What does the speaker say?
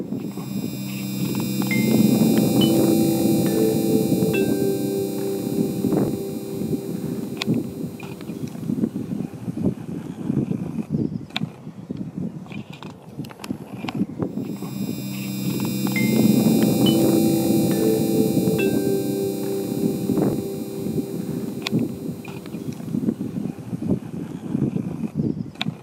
(no speech)